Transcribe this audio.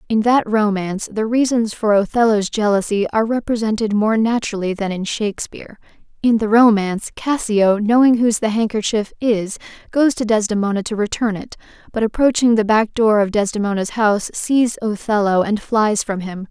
In that romance, the reasons for Othello's jealousy are represented more naturally than in Shakespeare. In the romance, Cassio, knowing whose the handkerchief is, goes to Desdemona to return it, but approaching the back door of Desdemona's house, sees Othello and flies from him.